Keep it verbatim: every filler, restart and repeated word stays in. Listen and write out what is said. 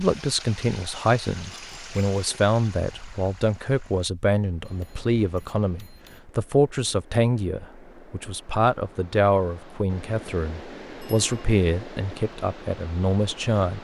Public discontent was heightened when it was found that, while Dunkirk was abandoned on the plea of economy, the fortress of Tangier, which was part of the dower of Queen Catherine, was repaired and kept up at an enormous charge.